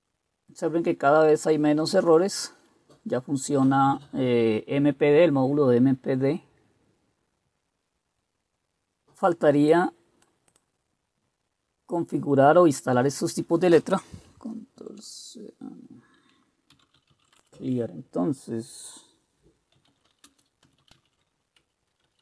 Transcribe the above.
Observen que cada vez hay menos errores. Ya funciona MPD, el módulo de MPD. Faltaría configurar o instalar estos tipos de letra. Control C, clear. Entonces